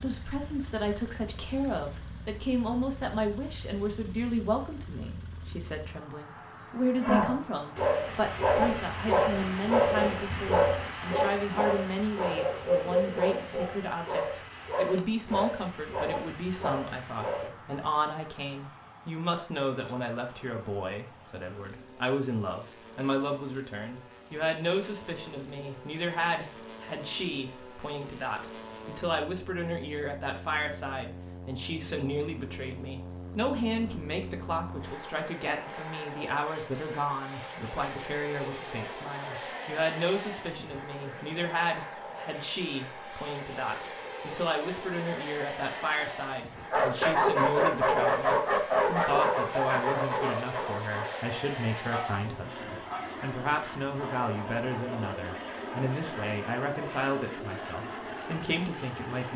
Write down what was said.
those presents that I took such care of, that came almost at my wish and were so dearly welcome to me," she said, trembling. "Where did they come from?" "But, Bertha, I have seen them many times before, and striving hard in many ways for one great sacred object." It would be small comfort, but it would be some, I thought, and on I came. "You must know that when I left here a boy," said Edward, "I was in love, and my love was returned. You had no suspicion of me, neither had she," pointing to Dot, "until I whispered in her ear at that fireside, and she so nearly betrayed me." "No hand can make the clock which will strike again for me the hours that are gone," replied the carrier with a faint smile. "You had no suspicion of me, neither had she," pointing to Dot, "until I whispered in her ear at that fireside, and she so nearly betrayed me." Often thought that though I wasn't good enough for her, I should make her a kind husband, and perhaps know her value better than another, and in this way I reconciled it to myself, and came to think it might